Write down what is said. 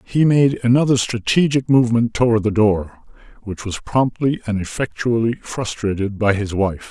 He made another strategic movement toward the door, which was promptly and effectually frustrated by his wife.